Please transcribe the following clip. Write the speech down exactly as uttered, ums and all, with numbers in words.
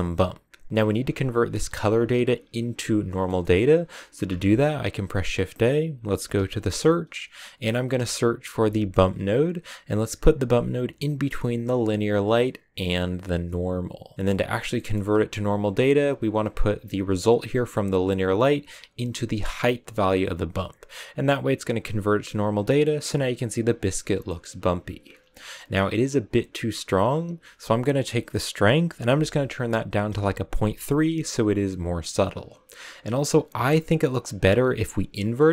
bump. Now we need to convert this color data into normal data. So to do that, I can press Shift A. Let's go to the search, and I'm going to search for the bump node, and let's put the bump node in between the linear light and the normal. And then to actually convert it to normal data, we want to put the result here from the linear light into the height value of the bump. And that way it's going to convert it to normal data. So now you can see the biscuit looks bumpy. Now it is a bit too strong, so I'm going to take the strength and I'm just going to turn that down to like a zero point three so it is more subtle. And also I think it looks better if we invert